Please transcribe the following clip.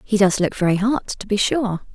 He does look very hot, to be sure.